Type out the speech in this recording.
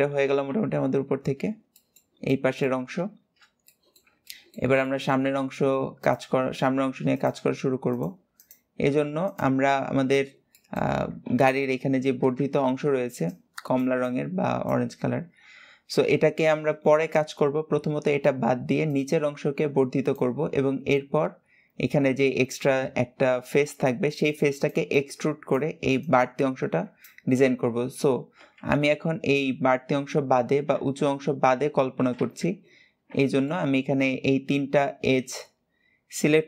হয়ে গেল মোটামুটি আমাদের উপর থেকে এই পাশের অংশ। এবার আমরা সামনের অংশ নিয়ে কাজ করা শুরু করব। এজন্য আমরা আমাদের গাড়ির এখানে যে বর্ধিত অংশ রয়েছে কমলা রঙের বা অরেঞ্জ কালার, সো এটাকে আমরা পরে কাজ করব। প্রথমত এটা বাদ দিয়ে নিচের অংশকে বর্ধিত করব এবং এরপর এখানে যে এক্সট্রা একটা ফেস থাকবে সেই ফেসটাকে এক্সট্রুড করে এই বাড়তি অংশটা ডিজাইন করব। সো আমি এখন এই বাড়তি অংশ বাদে বা উঁচু অংশ বাদে কল্পনা করছি, এই জন্য আমি এখানে এই 3টা এজ সিলেক্ট